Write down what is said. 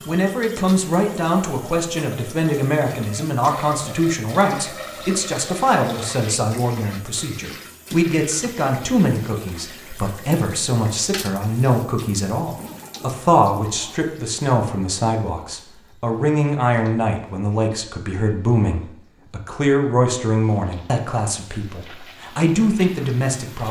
Whenever it comes right down to a question of defending Americanism and our constitutional rights, it's justifiable to set aside ordinary procedure. We'd get sick on too many cookies, but ever so much sicker on no cookies at all. A thaw which stripped the snow from the sidewalks. A ringing iron night when the lakes could be heard booming. A clear, roistering morning. That class of people. I do think the domestic problem